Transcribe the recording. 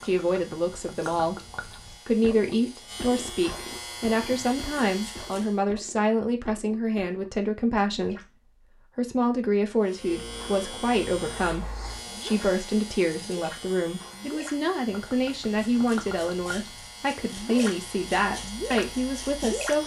She avoided the looks of them all, could neither eat nor speak, and after some time, on her mother silently pressing her hand with tender compassion, her small degree of fortitude was quite overcome. She burst into tears and left the room. It was not inclination that he wanted, Eleanor. I could plainly see that. Right, he was with us so